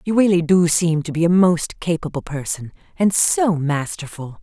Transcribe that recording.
You really do seem to be a most capable person, and so masterful.